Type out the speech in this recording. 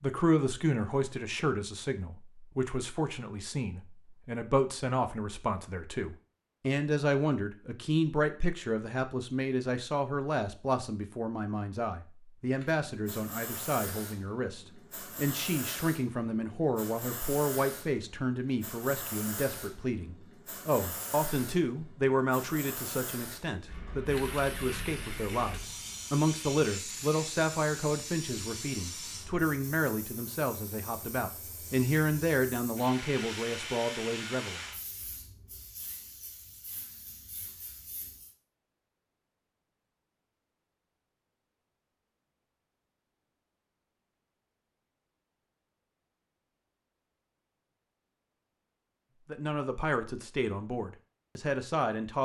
The crew of the schooner hoisted a shirt as a signal, which was fortunately seen, and a boat sent off in response thereto. And as I wondered, a keen, bright picture of the hapless maid as I saw her last blossomed before my mind's eye, the ambassadors on either side holding her wrist, and she shrinking from them in horror while her poor white face turned to me for rescue and desperate pleading. Oh, often, too, they were maltreated to such an extent that they were glad to escape with their lives. Amongst the litter, little sapphire-colored finches were feeding, twittering merrily to themselves as they hopped about, and here and there down the long tables lay a sprawled belated reveler. That none of the pirates had stayed on board. His head aside and tossed